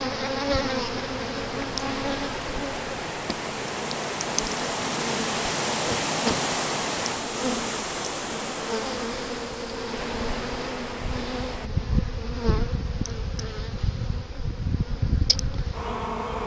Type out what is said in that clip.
(no speech)